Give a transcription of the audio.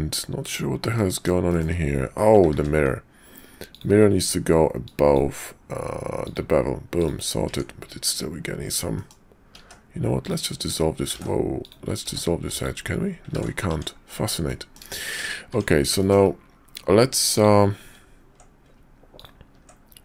Not sure what the hell is going on in here. Oh, the mirror. Mirror needs to go above the bevel. Boom, sorted. But it's still, we're getting some... You know what, let's just dissolve this. Whoa, let's dissolve this edge, can we? No, we can't. Fascinate. Okay, so now let's